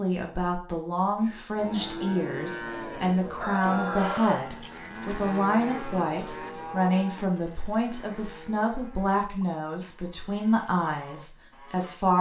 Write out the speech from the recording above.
about the long fringed ears and the crown of the head, with a line of white running from the point of the snub black nose between the eyes as far